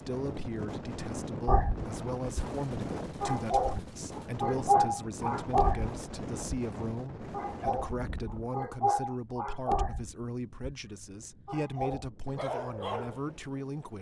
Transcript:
still appeared detestable as well as formidable to that prince, and whilst his resentment against the See of Rome had corrected one considerable part of his early prejudices, he had made it a point of honor never to relinquish